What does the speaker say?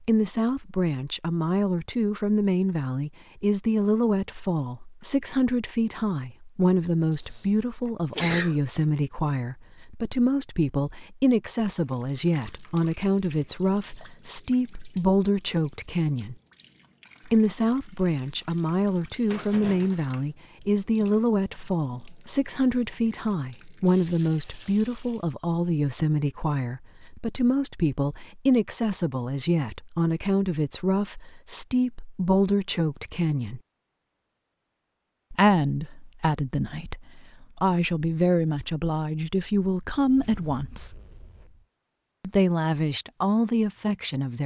In the South Branch, a mile or two from the main valley, is the Illilouette Fall, 600 feet high, one of the most beautiful of all the Yosemite choir, but to most people inaccessible as yet on account of its rough, steep, boulder-choked canyon. In the South Branch, a mile or two from the main valley, is the Illilouette Fall, 600 feet high, one of the most beautiful of all the Yosemite choir, but to most people inaccessible as yet on account of its rough, steep, boulder-choked canyon. "And," added the knight, "I shall be very much obliged if you will come at once." They lavished all the affection of their